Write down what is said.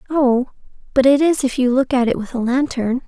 Oh, but it is if you look at it with a lantern.